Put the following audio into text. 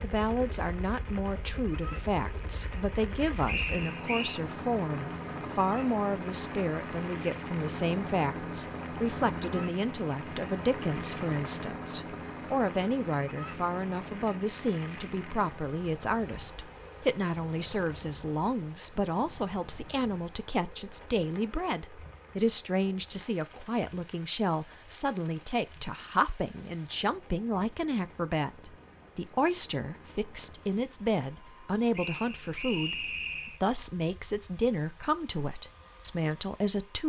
The ballads are not more true to the facts, but they give us, in a coarser form, far more of the spirit than we get from the same facts, reflected in the intellect of a Dickens, for instance, or of any writer far enough above the scene to be properly its artist. It not only serves as lungs, but also helps the animal to catch its daily bread. It is strange to see a quiet-looking shell suddenly take to hopping and jumping like an acrobat. The oyster, fixed in its bed, unable to hunt for food, thus makes its dinner come to it. Its mantle as a